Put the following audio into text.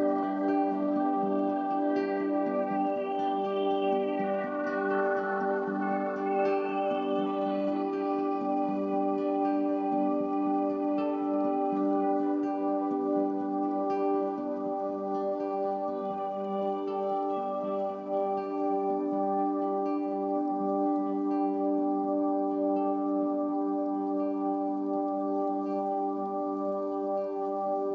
(no speech)